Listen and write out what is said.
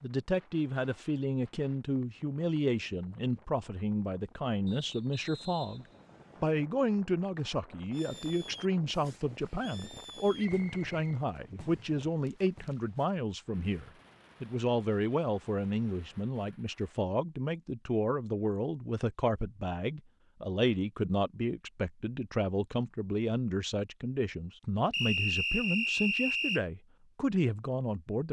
The detective had a feeling akin to humiliation in profiting by the kindness of Mr. Fogg. "By going to Nagasaki at the extreme south of Japan, or even to Shanghai, which is only 800 miles from here." It was all very well for an Englishman like Mr. Fogg to make the tour of the world with a carpet bag. A lady could not be expected to travel comfortably under such conditions. "Not made his appearance since yesterday. Could he have gone on board